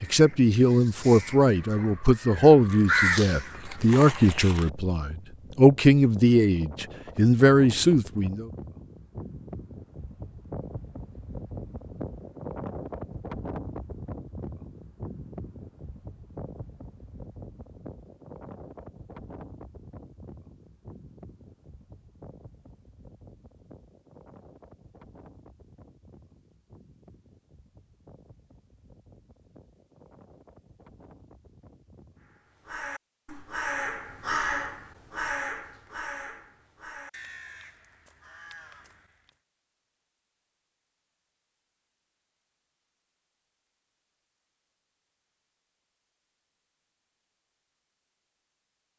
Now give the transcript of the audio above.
Except ye heal him forthright, I will put the whole of you to death. The architecture replied, O king of the age, in very sooth we know.